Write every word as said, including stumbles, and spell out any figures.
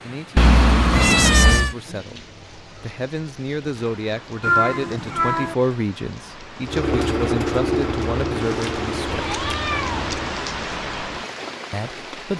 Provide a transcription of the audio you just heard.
In eighteen fifty, the areas were settled. The heavens near the zodiac were divided into twenty-four regions, each of which was entrusted to one observer to be swept. At